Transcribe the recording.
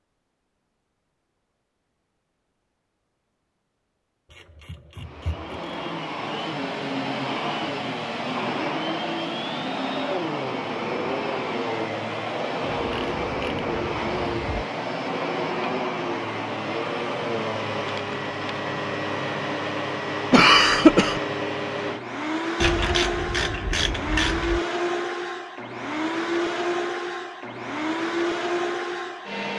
(no speech)